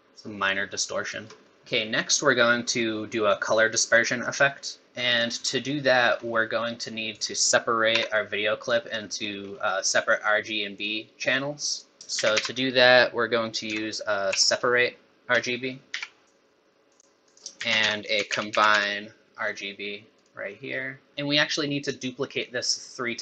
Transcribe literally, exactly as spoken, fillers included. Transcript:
some minor distortion. Okay, next we're going to do a color dispersion effect. And to do that, we're going to need to separate our video clip into uh, separate R G B channels. So to do that, we're going to use a separate R G B and a combine R G B right here. And we actually need to duplicate this three